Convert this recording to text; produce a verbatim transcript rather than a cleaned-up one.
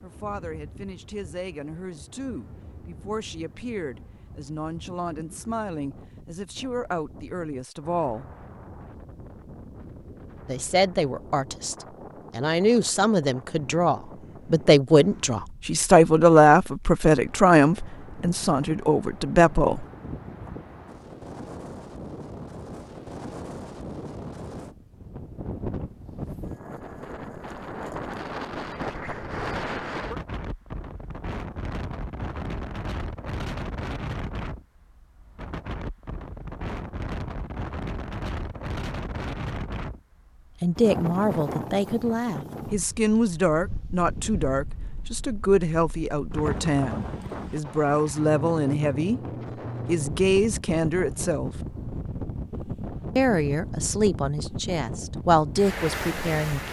Her father had finished his egg and hers too, before she appeared, as nonchalant and smiling as if she were out the earliest of all. They said they were artists, and I knew some of them could draw, but they wouldn't draw. She stifled a laugh of prophetic triumph and sauntered over to Beppo. And Dick marveled that they could laugh. His skin was dark, not too dark, just a good, healthy outdoor tan. His brows level and heavy, his gaze candor itself. Carrier asleep on his chest, while Dick was preparing a